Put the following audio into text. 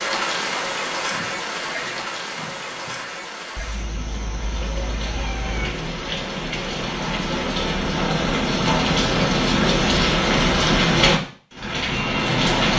(no speech)